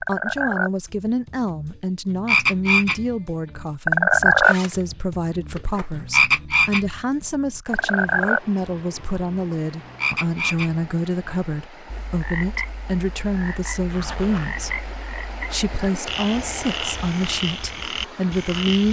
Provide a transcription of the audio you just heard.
Aunt Joanna was given an elm and not a mean deal board coffin such as is provided for paupers, and a handsome escutcheon of white metal was put on the lid. Aunt Joanna go to the cupboard, open it, and return with the silver spoons. She placed all 6 on the sheet, and with a lean